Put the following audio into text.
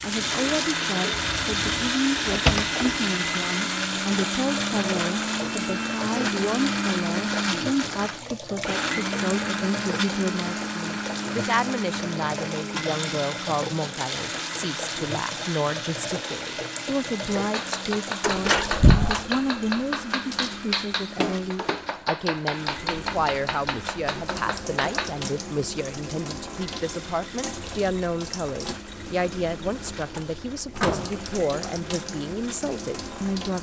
I have already said that the evening was an intimate one, and I told Cavor that the high, blond fellow seemed apt to protect his soul against the bitter marksman. This admonition neither made the young girl called Montalais cease to laugh nor gesticulate. He was a bright, spirited boy, and was one of the most beautiful creatures that ever lived. I came merely to inquire how Monsieur had passed the night, and if Monsieur intended to keep this apartment. The unknown colored. The idea at once struck him that he was supposed to be poor, and was being insulted. My brother